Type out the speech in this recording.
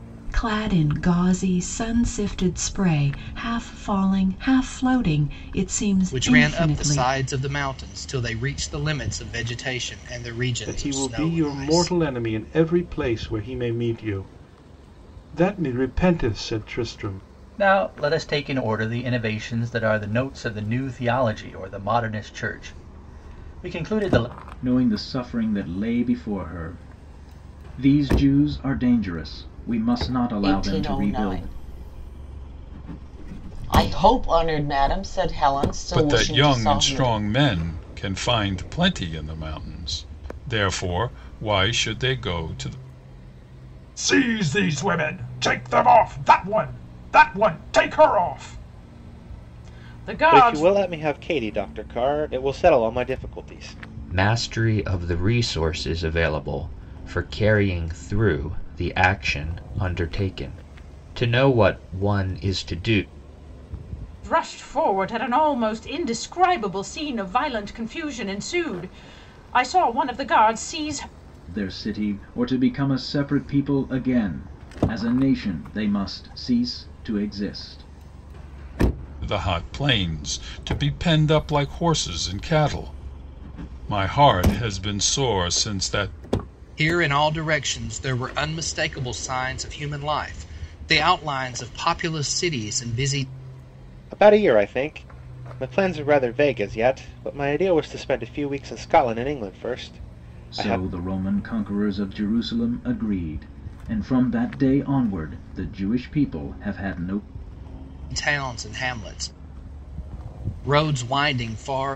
Clad in gauzy, sun-sifted spray, half falling, half floating, it seems which ran up the sides of the mountains till they reached the limits of vegetation and the regions of snow and ice. That he will be your mortal enemy in every place where he may meet you. That me repenteth, said Tristram. Now let us take in order the innovations that are the notes of the new theology or the modernist church. We concluded knowing the suffering that lay before her. These Jews are dangerous. We must not allow them to rebuild. I hope, honored madam, said Helen, still but that young and strong men can find plenty in the mountains. Therefore, why should they go to the... Seize these women! Take them off! That one! That one! Take her off! The gods... But if you will let me have Katie, Dr. Carr, it will settle all my difficulties. Mastery of the resources available for carrying through the action undertaken. To know what one is to do. Rushed forward at an almost indescribable scene of violent confusion ensued. I saw one of the guards seize their city, or to become a separate people again. As a nation, they must cease to exist. The hot plains, to be penned up like horses and cattle. My heart has been sore since that. Here in all directions there were unmistakable signs of human life, the outlines of populous cities and busy... About a year, I think. My plans are rather vague as yet, but my idea was to spend a few weeks in Scotland and England first. So the Roman conquerors of Jerusalem agreed, and from that day onward the Jewish people have had no... towns and hamlets, roads winding far...